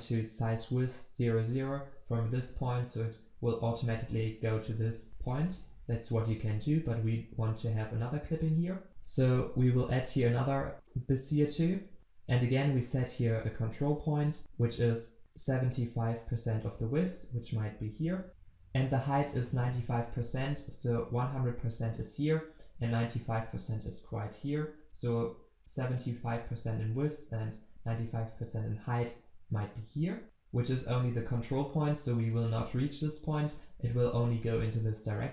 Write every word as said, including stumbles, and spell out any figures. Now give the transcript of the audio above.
to size width zero zero from this point, so it will automatically go to this point. That's what you can do, but we want to have another clipping here. So we will add here another Bezier too. And again, we set here a control point, which is seventy-five percent of the width, which might be here. And the height is ninety-five percent, so one hundred percent is here and ninety-five percent is quite here. So seventy-five percent in width and ninety-five percent in height might be here, which is only the control point, so we will not reach this point. It will only go into this direction.